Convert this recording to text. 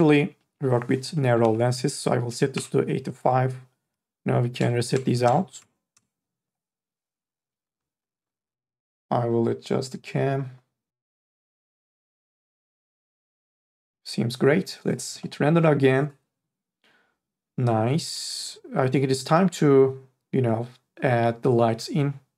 We work with narrow lenses, so I will set this to 85. Now we can reset these out. I will adjust the cam. Seems great. Let's hit render again. Nice. I think it is time to, add the lights in.